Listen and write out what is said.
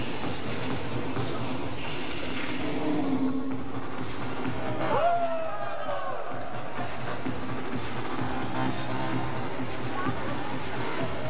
(no speech)